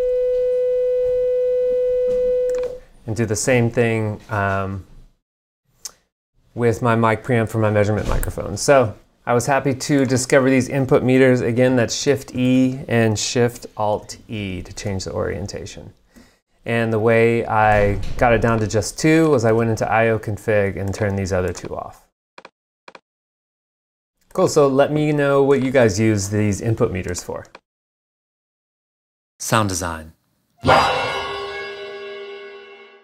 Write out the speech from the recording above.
And do the same thing with my mic preamp for my measurement microphone. So I was happy to discover these input meters. Again, that's Shift E and Shift Alt E to change the orientation. And the way I got it down to just 2 was I went into IO config and turned these other 2 off. Cool, so let me know what you guys use these input meters for. Sound design.